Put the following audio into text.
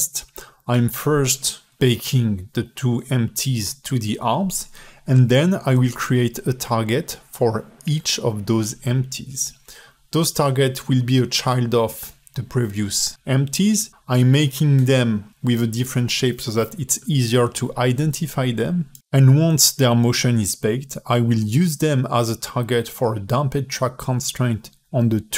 I'm first baking the two empties to the arms, and then I will create a target for each of those empties. Those targets will be a child of the previous empties. I'm making them with a different shape so that it's easier to identify them. And once their motion is baked, I will use them as a target for a damped track constraint on the